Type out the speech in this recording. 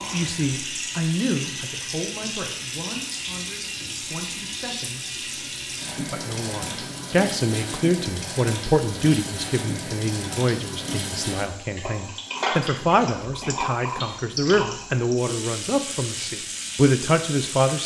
You see, I knew I could hold my breath 120 seconds, but no longer. Jackson made clear to me what important duty was given the Canadian voyagers in this Nile campaign. And for 5 hours, the tide conquers the river, and the water runs up from the sea. With a touch of his father's